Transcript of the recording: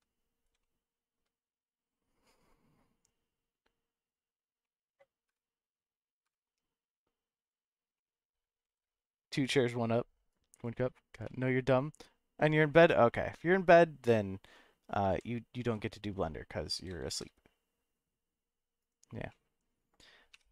Two chairs, one up. One cup. No, you're dumb. And you're in bed? Okay. If you're in bed, then you don't get to do blender because you're asleep. Yeah.